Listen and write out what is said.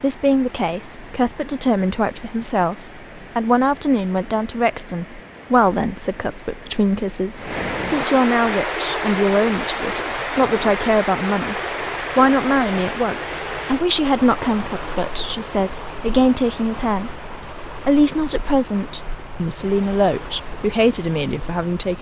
This being the case, Cuthbert determined to act for himself, and one afternoon went down to Rexton. "Well then," said Cuthbert between kisses, "since you are now rich, and your own mistress, not that I care about money, why not marry me at once?" "I wish you had not come, Cuthbert," she said, again taking his hand. "At least not at present." Selina Loach, who hated Amelia for having taken